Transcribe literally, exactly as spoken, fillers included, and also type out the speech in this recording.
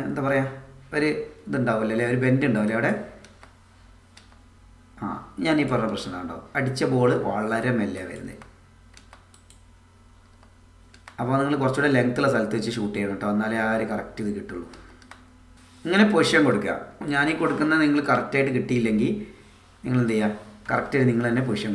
എന്താ പറയുക ഒരു ഇതുണ്ടാവില്ല അല്ലേ, ഒരു ബെൻഡ് ഉണ്ടാവില്ലേ അവിടെ. ആ ഞാൻ ഈ പറഞ്ഞ പ്രശ്നം ഉണ്ടാവും. അടിച്ച ബോൾ വളരെ മെല്ലെ വരുന്നത്. അപ്പോൾ നിങ്ങൾ കുറച്ചുകൂടെ ലെങ്ത്തുള്ള സ്ഥലത്ത് വെച്ച് ഷൂട്ട് ചെയ്യണം കേട്ടോ, എന്നാലേ ആ ഒരു കറക്റ്റ് ഇത് കിട്ടുള്ളൂ. ഇങ്ങനെ പൊസിഷൻ കൊടുക്കുക. ഞാനീ കൊടുക്കുന്നത് നിങ്ങൾ കറക്റ്റായിട്ട് കിട്ടിയില്ലെങ്കിൽ നിങ്ങൾ എന്ത് ചെയ്യുക, കറക്റ്റായിട്ട് നിങ്ങൾ തന്നെ പൊസിഷൻ